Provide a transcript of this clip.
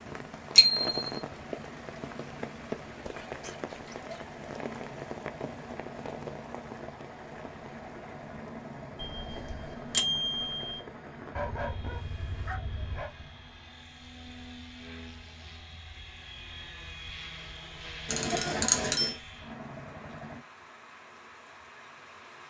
(no speech)